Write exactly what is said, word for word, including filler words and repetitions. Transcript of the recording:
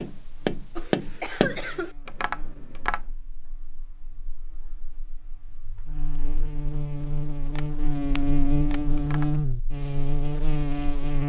(no speech)